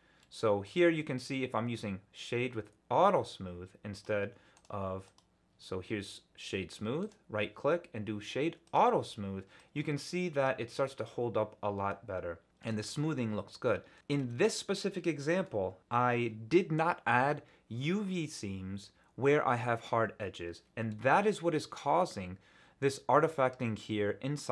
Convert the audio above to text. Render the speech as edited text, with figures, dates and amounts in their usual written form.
So here you can see if I'm using shade with auto smooth instead of, so here's shade smooth, right click and do shade auto smooth, you can see that it starts to hold up a lot better and the smoothing looks good. In this specific example, I did not add UV seams where I have hard edges, and that is what is causing this artifacting here inside